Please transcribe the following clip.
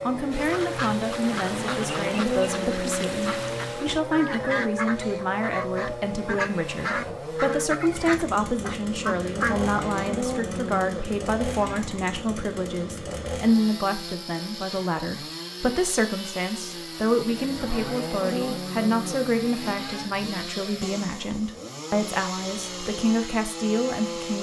On comparing the conduct and events of this reign with those of the preceding, we shall find equal reason to admire Edward and to blame Richard. But the circumstance of opposition surely will not lie in the strict regard paid by the former to national privileges, and the neglect of them by the latter. But this circumstance, though it weakened the papal authority, had not so great an effect as might naturally be imagined. By its allies, the King of Castile and the King